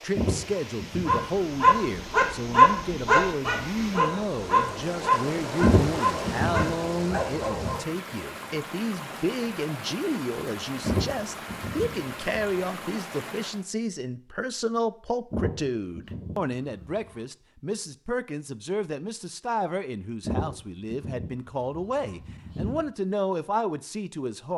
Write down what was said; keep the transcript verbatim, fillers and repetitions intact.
Trips scheduled through the whole year, so when you get aboard, you know just where you're going, how long it will take you. If he's big and genial as you suggest, he can carry off his deficiencies in personal pulchritude. Morning at breakfast, Missus Perkins observed that Mister Stiver, in whose house we live, had been called away, and wanted to know if I would see to his home.